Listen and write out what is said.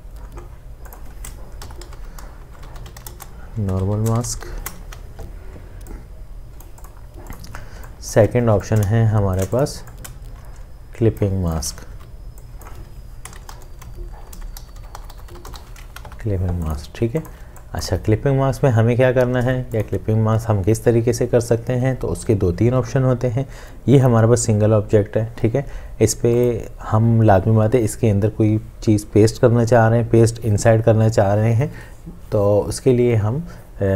Normal mask. Second option है हमारे पास clipping mask. Clipping mask, ठीक है। अच्छा, क्लिपिंग मास्क में हमें क्या करना है या क्लिपिंग मास्क हम किस तरीके से कर सकते हैं, तो उसके 2-3 ऑप्शन होते हैं। ये हमारे पास सिंगल ऑब्जेक्ट है, ठीक है। इस पे हम लाजमी बात है इसके अंदर कोई चीज़ पेस्ट करना चाह रहे हैं, पेस्ट इनसाइड करना चाह रहे हैं, तो उसके लिए हम